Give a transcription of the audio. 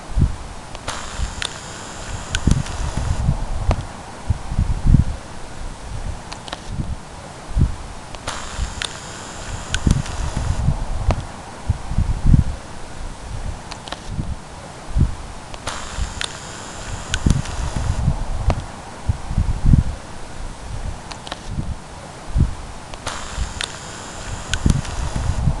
(no speech)